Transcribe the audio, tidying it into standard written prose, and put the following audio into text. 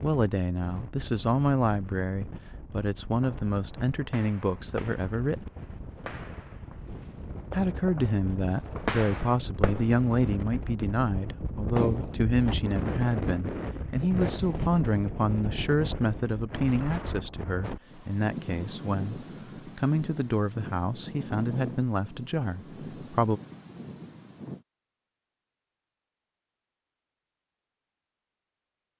Well a day now, this is all my library, but it's one of the most entertaining books that were ever written. It had occurred to him that, very possibly, the young lady might be denied, although to him she never had been, and he was still pondering upon the surest method of obtaining access to her, in that case, when, coming to the door of the house, he found it had been left ajar, probably